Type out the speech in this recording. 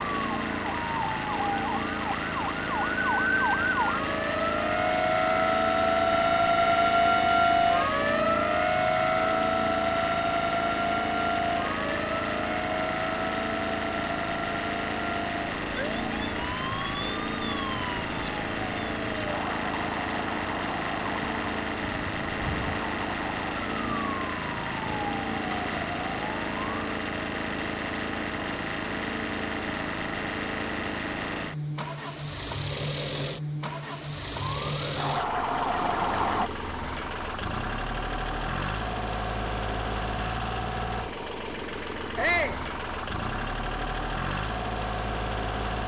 Hey!